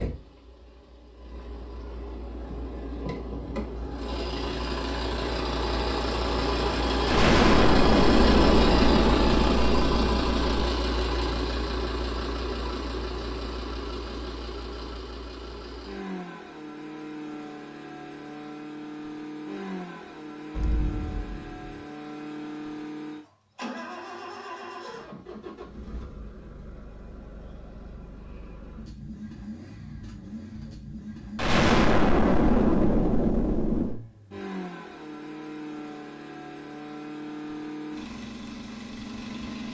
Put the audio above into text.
(no speech)